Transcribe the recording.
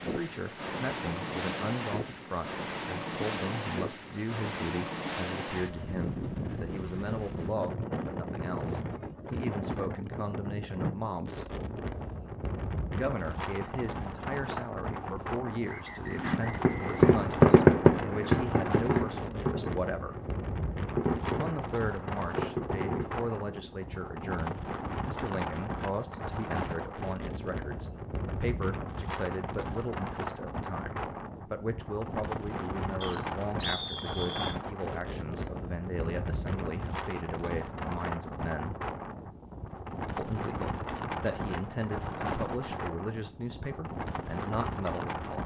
The preacher met them with an undaunted front, and told them he must do his duty as it appeared to him; that he was amenable to law, but nothing else. He even spoke in condemnation of mobs. The governor gave his entire salary for 4 years to the expenses of this contest, in which he had no personal interest whatever. On the 3rd of March, the day before the legislature adjourned, Mr. Lincoln caused to be entered upon its records a paper which excited but little interest at the time, but which will probably be remembered long after the good and evil actions of the Vandalia Assembly have faded away from the minds of men. Fulton Legal, that he intended to publish a religious newspaper and not to meddle with politics.